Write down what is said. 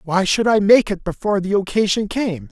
Why should I make it before the occasion came?